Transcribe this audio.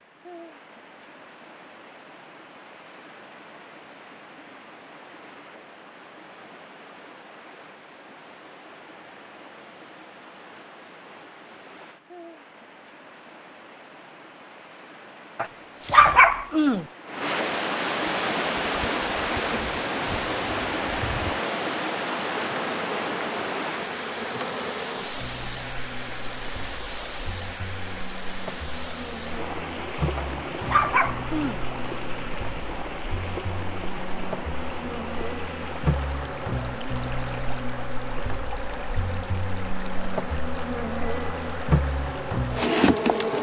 (no speech)